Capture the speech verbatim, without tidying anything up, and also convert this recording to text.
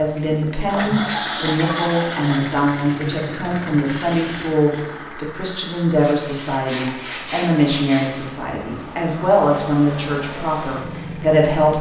has been the pennies, the nickels, and the dimes which have come from the Sunday schools, the Christian Endeavor societies, and the missionary societies, as well as from the church proper, that have helped